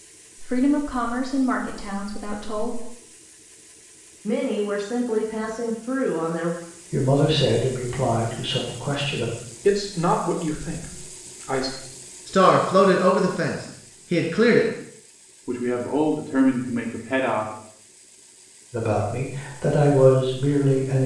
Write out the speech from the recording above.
Freedom of commerce in market towns without toll. Many were simply passing through on their... Your mother said in reply to some question of... It's not what you think. Star floated over the fence. He had cleared it. Which we have all determined to make the pet off. About me, that I was merely an